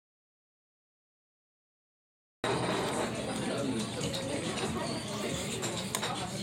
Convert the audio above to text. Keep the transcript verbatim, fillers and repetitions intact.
(no speech)